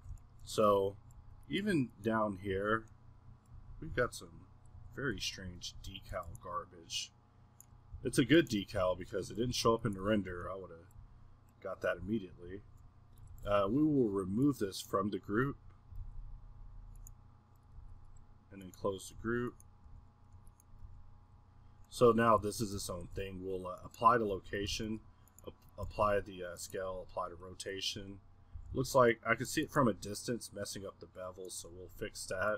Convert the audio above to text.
So even down here, we've got some very strange decal garbage. It's a good decal because it didn't show up in the render. I would have got that immediately. We will remove this from the group and then close the group. So now this is its own thing. We'll apply the location, apply the scale, apply the rotation. Looks like I can see it from a distance messing up the bevel, so we'll fix that.